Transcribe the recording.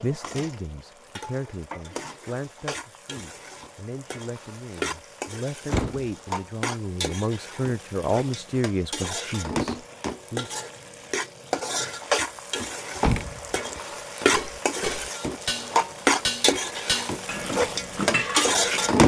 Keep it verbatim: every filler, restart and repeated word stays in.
Miss Higgins, the caretaker, glanced up the street, and then she let them in, and left them to wait in the drawing room amongst furniture all mysterious with sheets.